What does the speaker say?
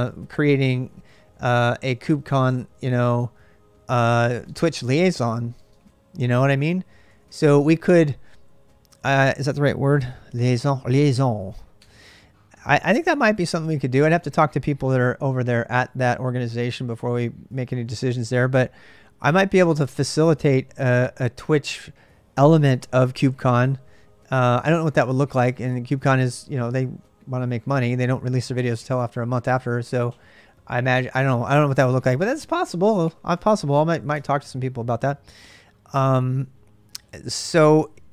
creating a KubeCon, Twitch liaison. You know what I mean? So we could, is that the right word? Liaison. I think that might be something we could do. I'd have to talk to people that are over there at that organization before we make any decisions there. But I might be able to facilitate a Twitch element of KubeCon. I don't know what that would look like. And KubeCon is, they want to make money. They don't release their videos till after a month after. So I imagine, I don't know what that would look like, but that's possible. I might talk to some people about that. So